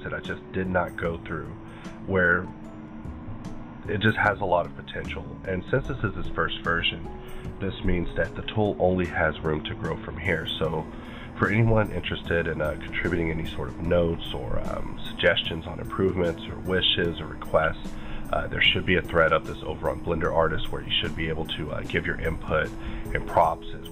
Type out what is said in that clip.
that I just did not go through, where it just has a lot of potential. And since this is its first version, this means that the tool only has room to grow from here. So for anyone interested in contributing any sort of notes or suggestions on improvements or wishes or requests, there should be a thread of this over on Blender Artist where you should be able to give your input and props as